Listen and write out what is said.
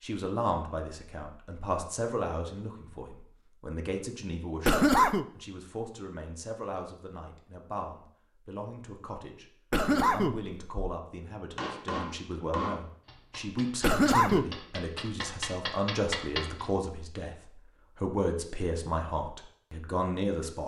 She was alarmed by this account and passed several hours in looking for him, when the gates of Geneva were shut, and she was forced to remain several hours of the night in a barn belonging to a cottage, unwilling to call up the inhabitants to whom she was well known. She weeps continually and accuses herself unjustly as the cause of his death. Her words pierce my heart. He had gone near the spot